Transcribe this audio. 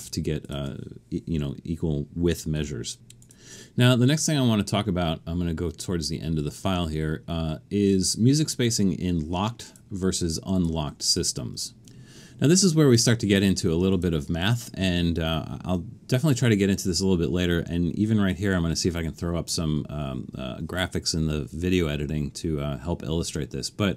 to get equal width measures. Now, the next thing I want to talk about, I'm going to go towards the end of the file here, is music spacing in locked versus unlocked systems. Now, this is where we start to get into a little bit of math, and I'll definitely try to get into this a little bit later. And even right here, I'm going to see if I can throw up some graphics in the video editing to help illustrate this. But